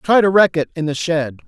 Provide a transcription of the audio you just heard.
Try to wreck it in the shed.